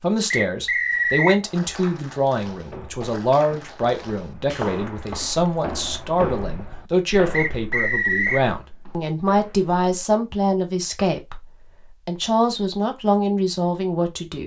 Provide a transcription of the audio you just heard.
From the stairs, they went into the drawing room, which was a large, bright room decorated with a somewhat startling, though cheerful paper of a blue ground. And might devise some plan of escape, and Charles was not long in resolving what to do.